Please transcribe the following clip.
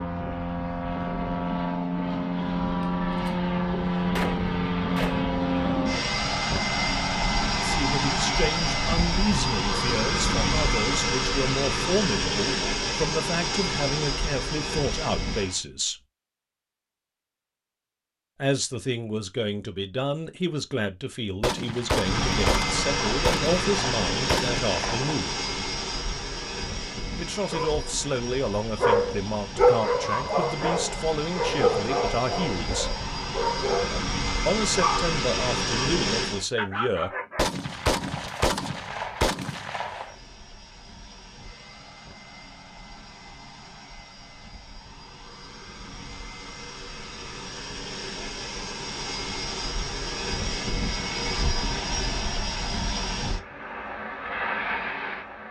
He had exchanged unreasoning fears for others which were more formidable from the fact of having a carefully thought-out basis. As the thing was going to be done, he was glad to feel that he was going to get it settled and off his mind that afternoon. It trotted off slowly along a faintly marked cart track, with the beast following cheerfully at our heels. On a September afternoon of the same year,